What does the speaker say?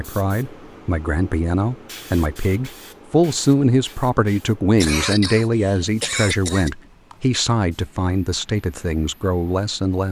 cried. My grand piano? And my pig? Full soon his property took wings, and daily as each treasure went, he sighed to find the stated things grow less and less.